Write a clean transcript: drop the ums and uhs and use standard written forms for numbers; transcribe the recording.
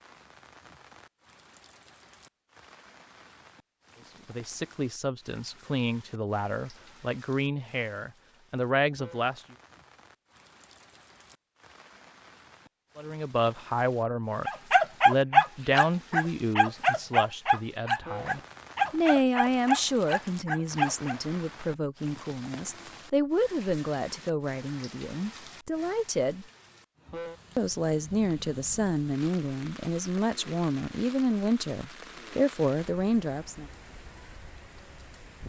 with a sickly substance clinging to the latter, like green hair, and the rags of last year fluttering above high water mark, led down through the ooze and slush to the ebb tide. Nay, I am sure, continues Miss Linton with provoking coolness, they would have been glad to go riding with you. Delighted. Wales lies nearer to the sun than England, and is much warmer, even in winter. Therefore, the raindrops